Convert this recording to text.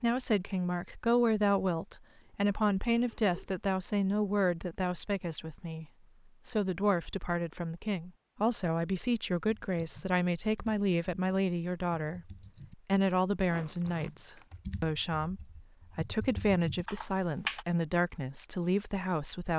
Now said King Mark, Go where thou wilt, and upon pain of death that thou say no word that thou spakest with me. So the dwarf departed from the king. Also I beseech your good grace that I may take my leave at my lady your daughter, and at all the barons and knights. Beauchamp, I took advantage of the silence and the darkness to leave the house without